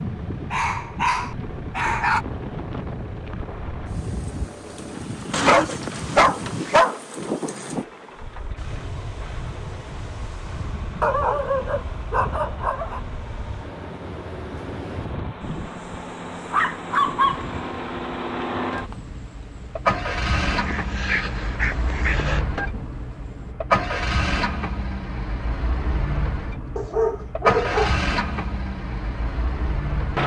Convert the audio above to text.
(no speech)